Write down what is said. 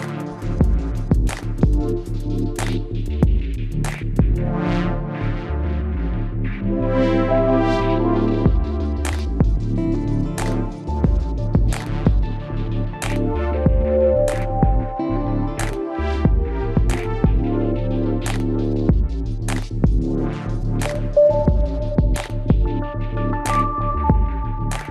(no speech)